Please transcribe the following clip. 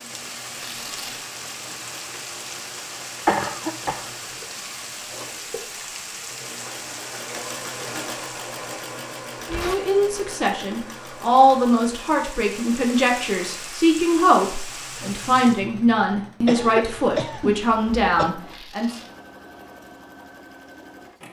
In succession, all the most heartbreaking conjectures, seeking hope, and finding none. His right foot, which hung down, and